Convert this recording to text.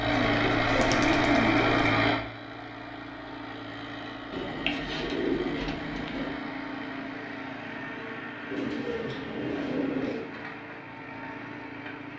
(no speech)